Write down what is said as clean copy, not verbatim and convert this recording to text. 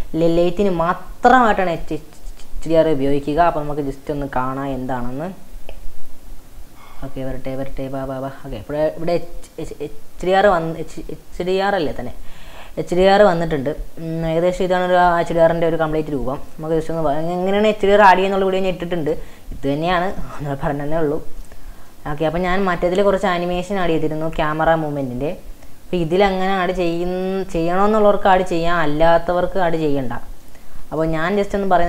ലെയ്ത്തിന് മാത്രമായിട്ടാണ് HDR ഉപയോഗിക്കുക. അപ്പോൾ നമുക്ക് ജസ്റ്റ് ഒന്ന് കാണാം എന്താണെന്ന്. ഓക്കെ വരട്ടെ ബാബാ. ഓക്കെ ഇവിടെ HDR അല്ലേ തന്നെ HDR വന്നിട്ടുണ്ട്. ഏകദേശം ഇതാണ് ഒരു HDRൻ്റെ ഒരു കംപ്ലീറ്റ് രൂപം. നമുക്ക് ജസ്റ്റ് ഒന്ന് എങ്ങനെയാണ് HDR ആഡ് ചെയ്യുന്നുള്ള വീഡിയോ ഞാൻ ഇട്ടിട്ടുണ്ട്. ഇത് തന്നെയാണ് പറഞ്ഞതേ ഉള്ളൂ. ഓക്കെ അപ്പോൾ ഞാൻ മറ്റേതിൽ കുറച്ച് ആനിമേഷൻ ആഡ് ചെയ്തിരുന്നു ക്യാമറ മൂവ്മെൻറ്റിൻ്റെ. അപ്പോൾ ഇതിലങ്ങനെ ആഡ് ചെയ്യണമെന്നുള്ളവർക്ക് ആഡ് ചെയ്യാം, അല്ലാത്തവർക്ക് ആഡ് ചെയ്യണ്ട. അപ്പോൾ ഞാൻ ജസ്റ്റ് ഒന്ന് പറയുന്നത്